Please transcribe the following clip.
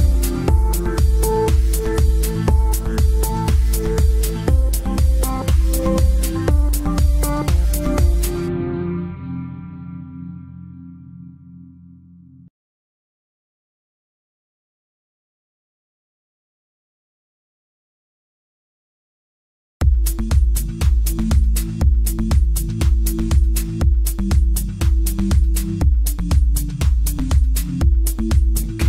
(no speech)